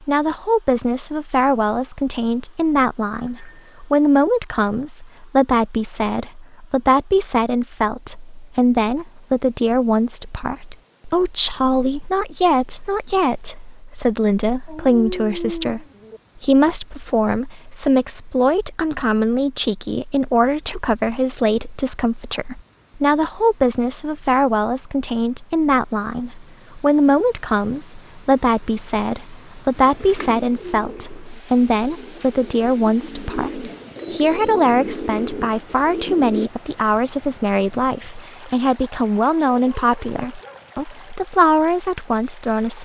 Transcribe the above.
Now the whole business of a farewell is contained in that line. When the moment comes, let that be said and felt, and then let the dear ones depart. "Oh, Charlie, not yet, said Linda, clinging to her sister. He must perform some exploit uncommonly cheeky in order to cover his late discomfiture. Now the whole business of a farewell is contained in that line. When the moment comes, let that be said and felt, and then let the dear ones depart." Here had Alaric spent by far too many of the hours of his married life, and had become well known and popular. The flower is at once thrown aside.